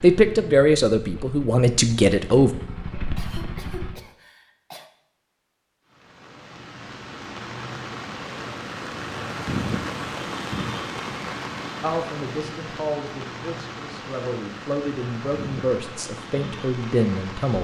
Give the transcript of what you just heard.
They picked up various other people who wanted to get it over. How from the distant halls with boisterous revelry floated in broken bursts of faint-heard din and tumult.